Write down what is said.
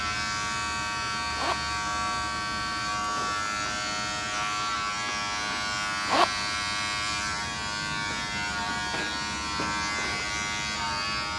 (no speech)